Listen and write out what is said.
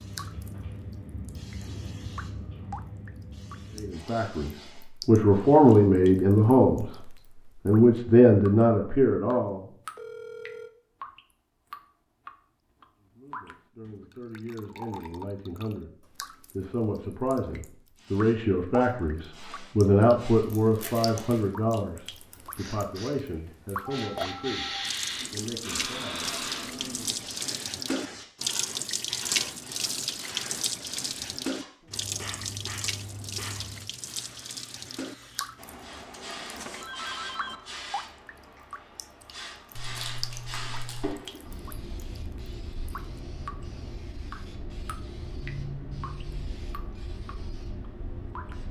Backwards, which were formerly made in the homes, and which then did not appear at all during the 30 years ending in 1900, is somewhat surprising. The ratio of factories with an output worth $500 to population has somewhat increased in making jobs.